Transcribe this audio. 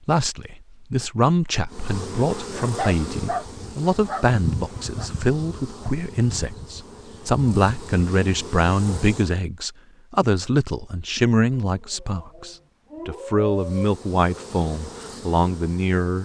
Lastly, this rum chap had brought from Haiti a lot of bandboxes filled with queer insects, some black and reddish-brown, big as eggs, others little and shimmering like sparks, a frill of milk-white foam along the nearer